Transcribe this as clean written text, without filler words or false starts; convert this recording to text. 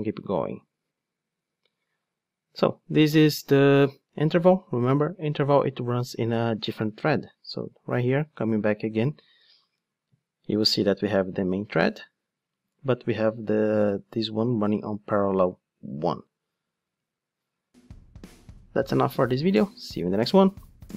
keep going. So this is the interval. Remember, interval, it runs in a different thread. So right here, coming back again, you will see that we have the main thread, but we have this one running on parallel 1. That's enough for this video. See you in the next one.